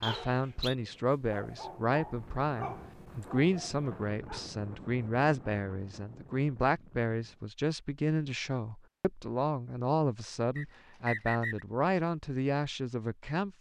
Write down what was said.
I found plenty strawberries, ripe and prime, and green summer grapes, and green raspberries, and the green blackberries was just beginning to show. I tripped along, and all of a sudden I bounded right onto the ashes of a campfire.